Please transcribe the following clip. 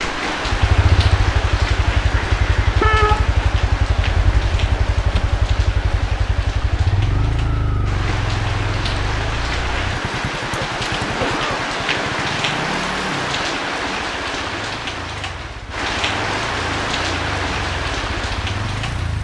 (no speech)